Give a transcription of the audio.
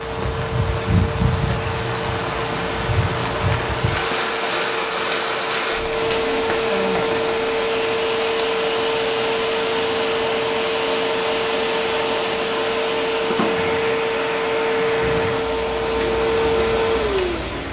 (no speech)